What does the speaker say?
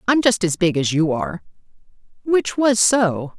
I'm just as big as you are." Which was so.